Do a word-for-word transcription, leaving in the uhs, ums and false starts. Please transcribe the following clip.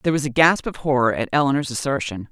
There was a gasp of horror at Eleanor's assertion.